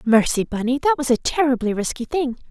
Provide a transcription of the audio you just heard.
Mercy, Bunny, that was a terribly risky thing.